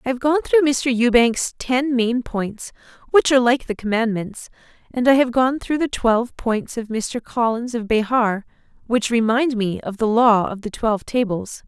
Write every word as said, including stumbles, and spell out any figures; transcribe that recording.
I've gone through Mister Eubank's ten main points, which are like the commandments, and I have gone through the twelve points of Mister Collins of Behar, which remind me of the law of the twelve tables.